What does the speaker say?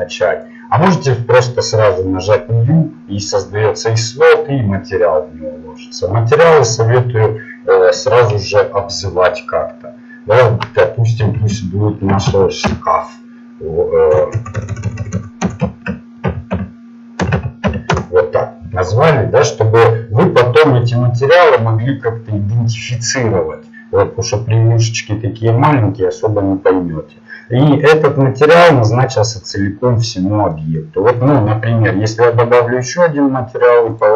начать. А можете просто сразу нажать New, и создается и слот, и материал в него ложится. Материалы советую сразу же обзывать как-то. Да, допустим, пусть будет наш шкаф. Вот так назвали, да, чтобы вы потом эти материалы могли как-то идентифицировать. Вот, потому что превьюшечки такие маленькие, особо не поймете. И этот материал назначился целиком всему объекту. Вот, ну, например, если я добавлю еще один материал и